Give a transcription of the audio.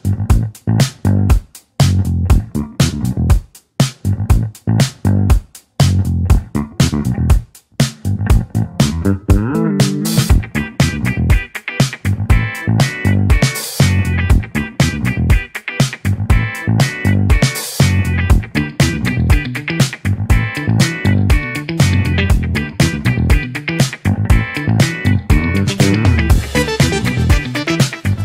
(no speech)